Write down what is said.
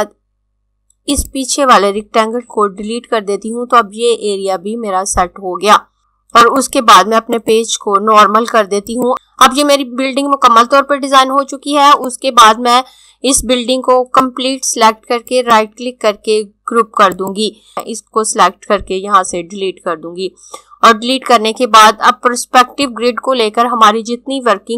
इस पीछे वाले रेक्टेंगल को डिलीट कर देती हूँ। तो अब ये एरिया भी मेरा सेट हो गया और उसके बाद मैं अपने पेज को नॉर्मल कर देती हूँ। अब ये मेरी बिल्डिंग मुकम्मल तौर पर डिजाइन हो चुकी है। उसके बाद मैं इस बिल्डिंग को कंप्लीट सिलेक्ट करके राइट क्लिक करके ग्रुप कर दूंगी। इसको सिलेक्ट करके यहाँ से डिलीट कर दूंगी और डिलीट करने के बाद अब पर्सपेक्टिव ग्रिड को लेकर हमारी जितनी वर्किंग